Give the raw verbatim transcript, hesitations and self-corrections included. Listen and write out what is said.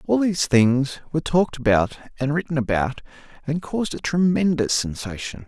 All these things were talked about and written about and caused a tremendous sensation.